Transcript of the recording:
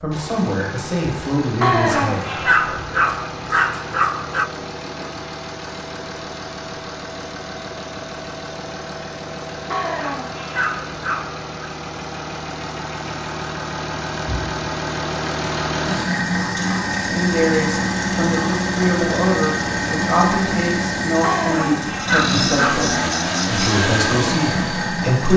From somewhere, a saying floated into his head. And there is, from the disagreeable odor, which often takes no point but deception. And so let's go see him and put